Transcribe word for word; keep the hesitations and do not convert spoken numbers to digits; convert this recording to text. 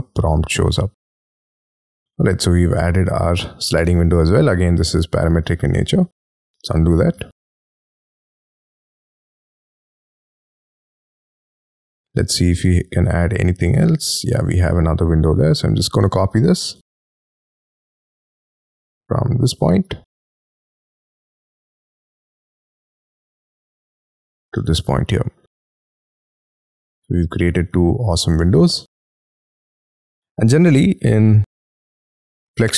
prompt shows up. Alright, so we've added our sliding window as well. Again, this is parametric in nature. Let's undo that. Let's see if we can add anything else. Yeah, we have another window there. So I'm just going to copy this from this point to this point here. So we've created two awesome windows. And generally in Flex